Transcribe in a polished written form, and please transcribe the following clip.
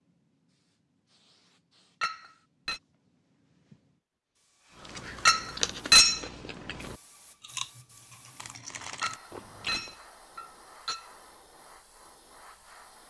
(no speech)